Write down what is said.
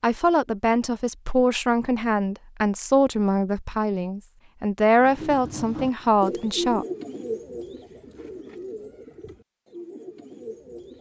I followed the bent of his poor shrunken hand, and sought among the pilings, and there I felt something hard and sharp.